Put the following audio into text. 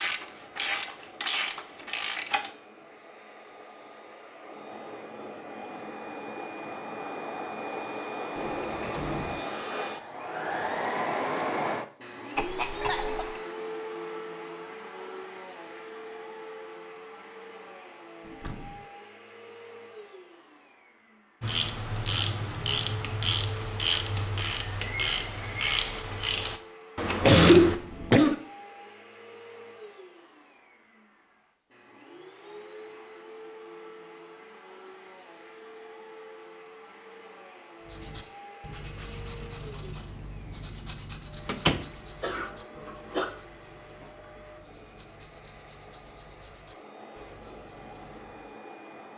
(no speech)